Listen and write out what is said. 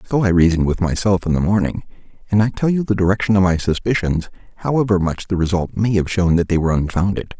So I reasoned with myself in the morning, and I tell you the direction of my suspicions, however much the result may have shown that they were unfounded.